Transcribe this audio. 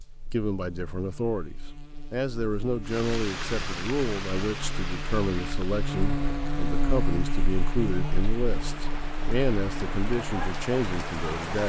given by different authorities. As there is no generally accepted rule by which to determine the selection of the companies to be included in the lists, and as the conditions are changing from day to day.